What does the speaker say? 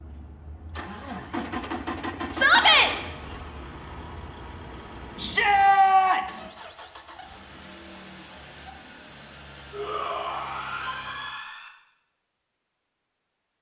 Stop it! Shit!